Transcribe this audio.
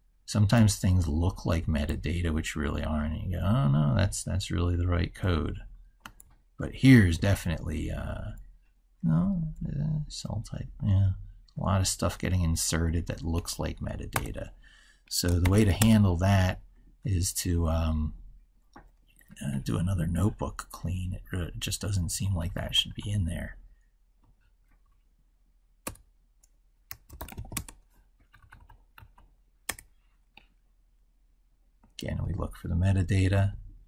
Sometimes things look like metadata, which really aren't. And you go, oh no, that's really the right code. But here's definitely cell type. Yeah, a lot of stuff getting inserted that looks like metadata. So the way to handle that is to do another notebook clean. It just doesn't seem like that should be in there. Again, we look for the metadata.